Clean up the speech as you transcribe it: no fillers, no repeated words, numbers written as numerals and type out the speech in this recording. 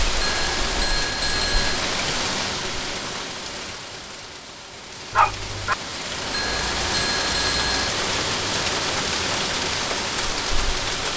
(no speech)